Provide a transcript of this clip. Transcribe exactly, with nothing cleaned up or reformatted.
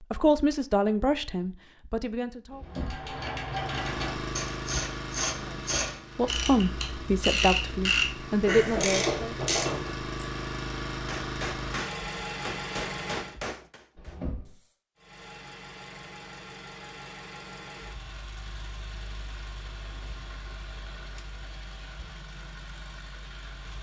Of course, Missus Darling brushed him, but he began to talk. What fun, he said doubtfully, and they did not dare to stay.